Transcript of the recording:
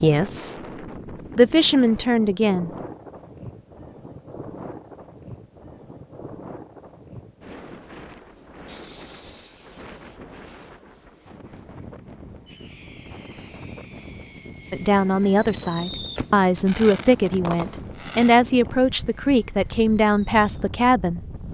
Yes. The fisherman turned again. Down on the other side, and through a thicket he went, and as he approached the creek that came down past the cabin,